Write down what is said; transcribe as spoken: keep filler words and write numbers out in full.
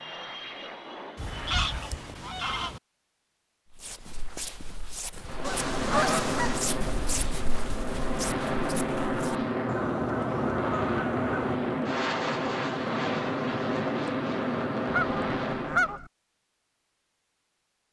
(no speech)